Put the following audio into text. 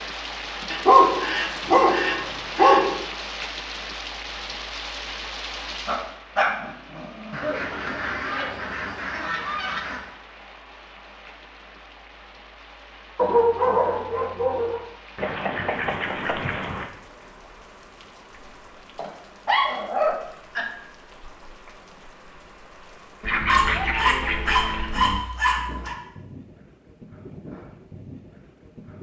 (no speech)